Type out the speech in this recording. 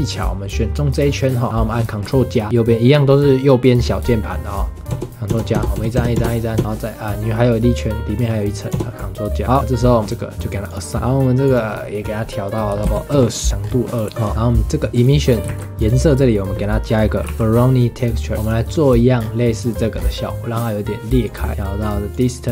技巧，我们选中这一圈哈，然后我们按 Ctrl 加，右边一样都是右边小键盘的哈。Ctrl 加，我们一张，然后再按，因为还有一圈，里面还有一层，Ctrl 加。好，这时候这个就给它assign，然后我们这个也给它调到差不多20，强度2，然后我们这个 emission 颜色这里我们给它加一个 Voronoi texture， 我们来做一样类似这个的效果，让它有点裂开，调到 distance